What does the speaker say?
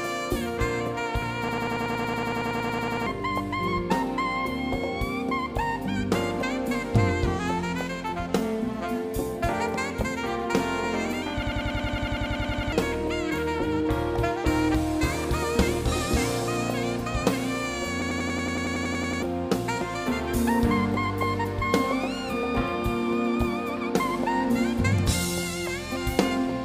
(no speech)